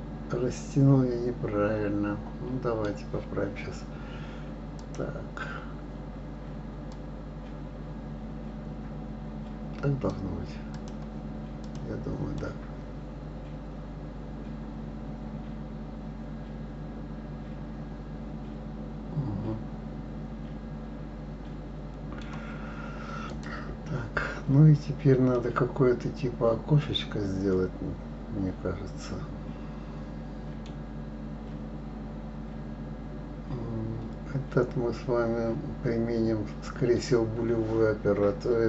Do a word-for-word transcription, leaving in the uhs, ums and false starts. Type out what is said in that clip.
Растянул я неправильно. Ну, давайте поправим сейчас. Так. Так должно быть. Я думаю, да. Угу. Так, ну и теперь надо какое-то типа окошечко сделать, мне кажется. Этот мы с вами применим, скорее всего, булевую операцию.